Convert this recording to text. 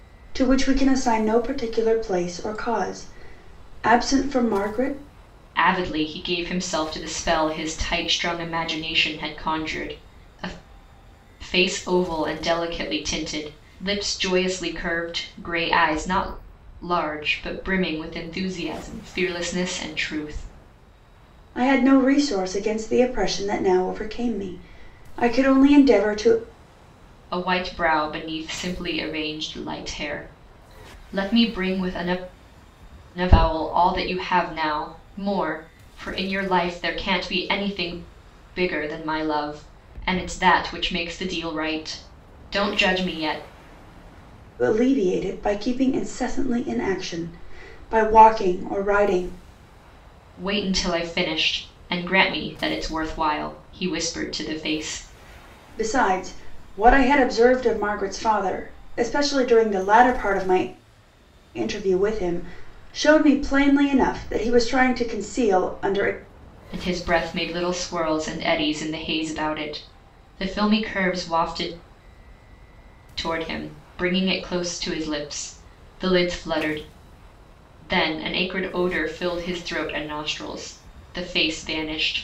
to which we can assign no particular place or cause. Absent from Margaret? Avidly he gave himself to the spell his tight-strung imagination had conjured. A face oval and delicately tinted, lips joyously curved, gray eyes not large, but brimming with enthusiasm, fearlessness, and truth. I had no resource against the oppression that now overcame me. I could only endeavor to... A white brow beneath simply arranged light hair. Let me bring with an avowal all that you have now, more, for in your life there can't be anything bigger than my love, and it's that which makes the deal right. Don't judge me yet. Alleviate it by keeping incessantly in action, by walking or riding. Wait until I've finished, and grant me that it's worthwhile, he whispered to the face. Besides, what I had observed of Margaret's father, especially during the latter part of my interview with him, showed me plainly enough that he was trying to conceal under it. And his breath made little swirls and eddies in the haze about it. The filmy curves wafted toward him, bringing it close to his lips. The lids fluttered. Then an acrid odor filled his throat and nostrils. The face vanished.